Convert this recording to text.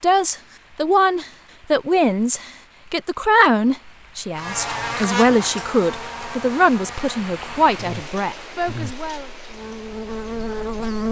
Does the one that wins get the crown? She asked, as well as she could, for the run was putting her quite out of breath. Spoke as well.